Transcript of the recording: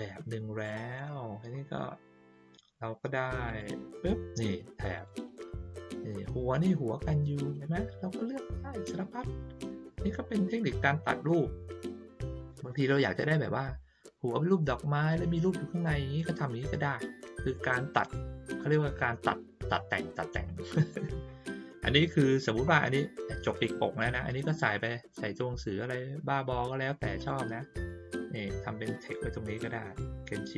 บหนึ่งแล้วทีนี้ก็เราก็ได้ปึ๊บนี่แถบนี่หัวกันยูเห็นไหมเราก็เลือกได้สารพัดนี่ก็เป็นเทคนิคการตัดรูปบางทีเราอยากจะได้แบบว่าหัวเป็นรูปดอกไม้แล้วมีรูปอยู่ข้างในอย่างนี้ก็ทำอย่างนี้ก็ได้คือการตัดเขาเรียกว่าการตัดแต่ง อันนี้คือสมมุติว่าอันนี้จบปีกปกแล้วนะอันนี้ก็ใส่ตัวหนังสืออะไรบ้าบอก็แล้วแต่ชอบนะนี่ทำเป็นเทคไว้ตรงนี้ก็ได้เคนชิ